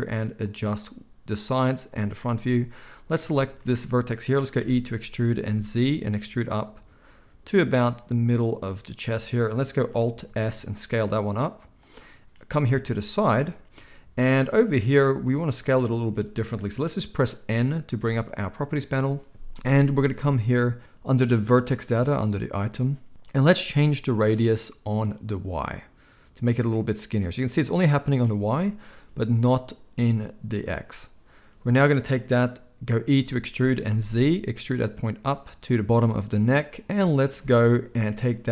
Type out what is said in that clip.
and adjust the sides and the front view. Let's select this vertex here. Let's go E to extrude and Z and extrude up to about the middle of the chest here. And let's go Alt S and scale that one up. Come here to the side, and over here we want to scale it a little bit differently. So let's just press N to bring up our properties panel, and we're going to come here under the vertex data, under the item, and let's change the radius on the Y to make it a little bit skinnier. So you can see it's only happening on the Y, but not in the X. We're now going to take that, go E to extrude and Z, extrude that point up to the bottom of the neck, and let's go and take that